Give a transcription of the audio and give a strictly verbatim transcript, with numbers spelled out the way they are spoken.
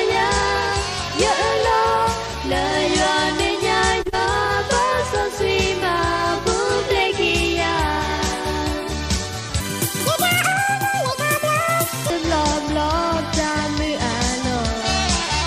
(no speech)